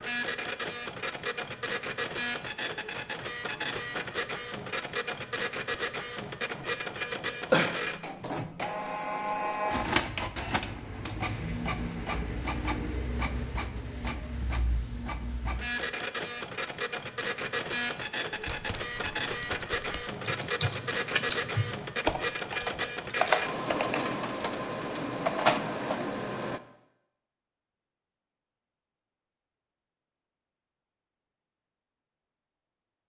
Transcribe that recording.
(no speech)